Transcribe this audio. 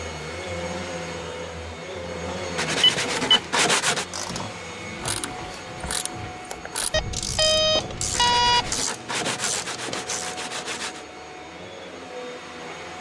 (no speech)